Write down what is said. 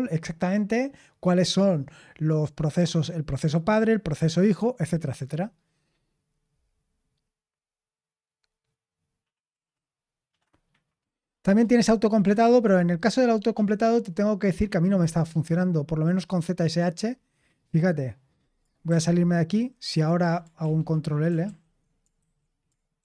exactamente cuáles son los procesos, el proceso padre, el proceso hijo, etcétera, etcétera. También tienes autocompletado, pero en el caso del autocompletado te tengo que decir que a mí no me está funcionando, por lo menos con ZSH. Fíjate, voy a salirme de aquí. Si ahora hago un control L,